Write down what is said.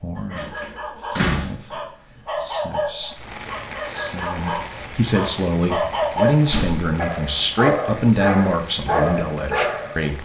4, 5, 6, 7. He said slowly, wetting his finger and making straight up and down marks on the window ledge. Great.